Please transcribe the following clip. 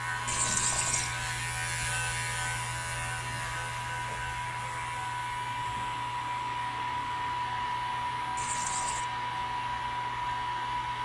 (no speech)